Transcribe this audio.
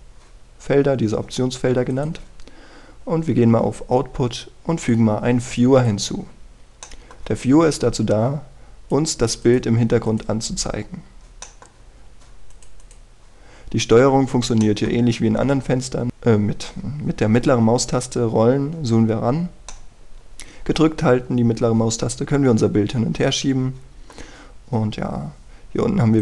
Felder, diese Optionsfelder genannt. Und wir gehen mal auf Output und fügen mal einen Viewer hinzu. Der Viewer ist dazu da, uns das Bild im Hintergrund anzuzeigen. Die Steuerung funktioniert hier ähnlich wie in anderen Fenstern. Mit der mittleren Maustaste rollen, zoomen wir ran. Gedrückt halten die mittlere Maustaste, können wir unser Bild hin und her schieben. Und ja, hier unten haben wir